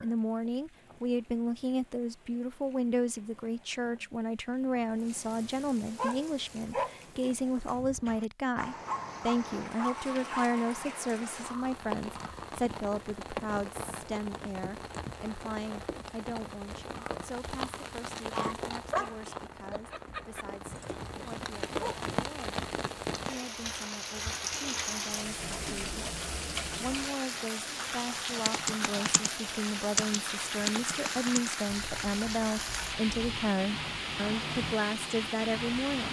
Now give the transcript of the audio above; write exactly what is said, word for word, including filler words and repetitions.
In the morning, we had been looking at those beautiful windows of the great church when I turned around and saw a gentleman, an Englishman, gazing with all his might at Guy. "Thank you. I hope to require no such services of my friends," said Philip with a proud, stem air, implying, "I don't want you." So passed the first evening, perhaps the worst because, besides what he had done before, he had been somewhat over-fatigued from going to the occasion. One more of those fast locked embraces between the brother and sister, and Mister Edmonstone put Amabel into the carriage, and could last as that every morning.